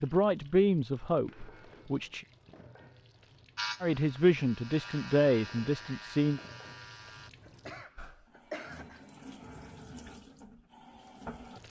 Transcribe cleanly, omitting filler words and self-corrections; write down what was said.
The bright beams of hope which carried his vision to distant days and distant scenes